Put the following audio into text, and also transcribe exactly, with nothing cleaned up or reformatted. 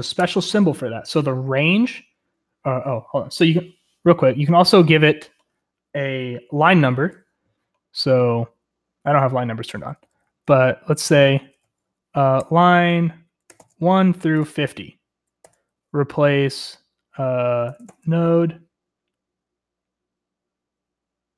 a special symbol for that. So the range, uh, oh, hold on. So you can, real quick, you can also give it a line number. So I don't have line numbers turned on, but let's say uh, line one through fifty. Replace uh, node